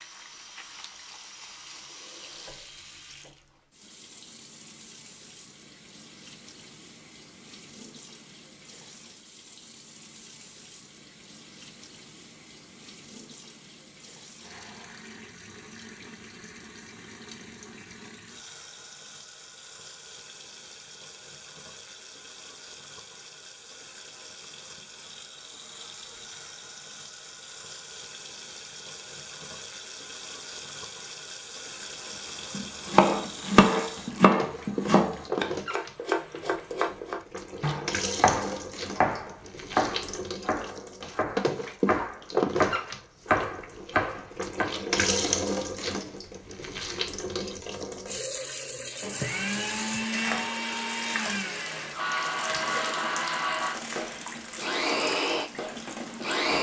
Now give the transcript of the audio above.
(no speech)